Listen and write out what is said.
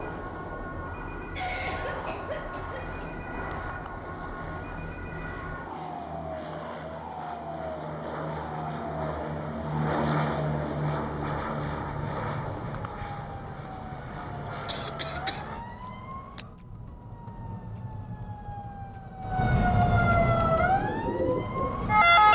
(no speech)